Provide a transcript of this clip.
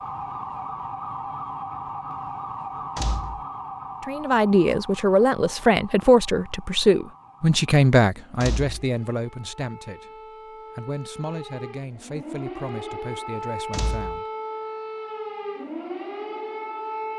Train of ideas which her relentless friend had forced her to pursue. When she came back, I addressed the envelope and stamped it, and when Smollett had again faithfully promised to post the address when found,